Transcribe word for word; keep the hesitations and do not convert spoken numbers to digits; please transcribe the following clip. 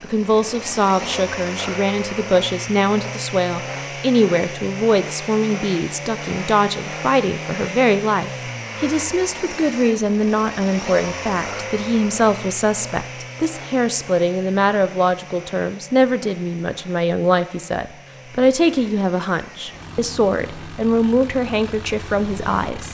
A convulsive sob shook her, and she ran into the bushes, now into the swale, anywhere to avoid the swarming bees, ducking, dodging, fighting for her very life. He dismissed with good reason the not unimportant fact that he himself was suspect. "This hair-splitting, in the matter of logical terms, never did mean much in my young life," he said. "But I take it you have a hunch." His sword, and removed her handkerchief from his eyes.